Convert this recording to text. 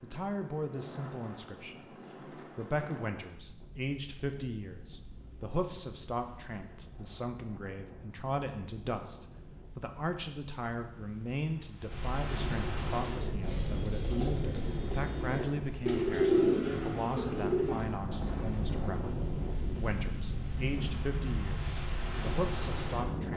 The tire bore this simple inscription: Rebecca Winters, aged 50 years. The hoofs of stock tramped the sunken grave and trod it into dust, but the arch of the tire remained to defy the strength of thoughtless hands that would have removed it. The fact gradually became apparent that the loss of that fine ox was almost irreparable. Winters, aged 50 years. The hoofs of stock tramped